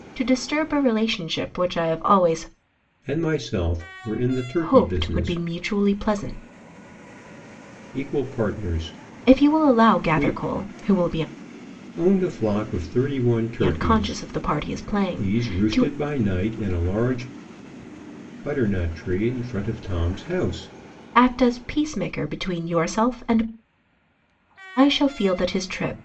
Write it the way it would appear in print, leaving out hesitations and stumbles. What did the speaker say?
to disturb a relationship which I have always and myself were in the turkey hoped business would be mutually pleasant. Equal partners. If you will allow Gathercole, who will be owned a flock of 31 turkeys, yet conscious of the part he is playing. These roosted by night in a large butternut tree in front of Tom's house. Act as peacemaker between yourself and I shall feel that his trip